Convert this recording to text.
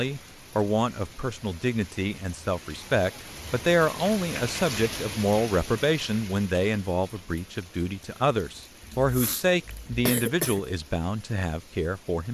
or want of personal dignity and self-respect, but they are only a subject of moral reprobation when they involve a breach of duty to others, for whose sake the individual is bound to have care for himself.